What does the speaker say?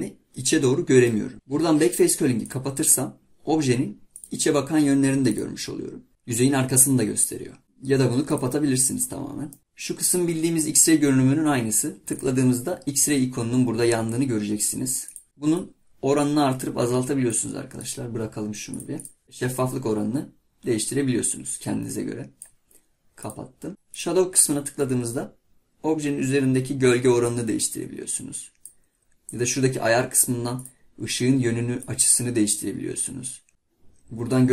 içe doğru göremiyorum. Buradan backface curling'i kapatırsam objenin içe bakan yönlerini de görmüş oluyorum. Yüzeyin arkasını da gösteriyor. Ya da bunu kapatabilirsiniz tamamen. Şu kısım bildiğimiz X-ray görünümünün aynısı. Tıkladığımızda X-ray ikonunun burada yandığını göreceksiniz. Bunun oranını artırıp azaltabiliyorsunuz arkadaşlar. Bırakalım şunu bir. Şeffaflık oranını değiştirebiliyorsunuz kendinize göre. Kapattım. Shadow kısmına tıkladığımızda objenin üzerindeki gölge oranını değiştirebiliyorsunuz. Ya da şuradaki ayar kısmından ışığın yönünü, açısını değiştirebiliyorsunuz. Buradan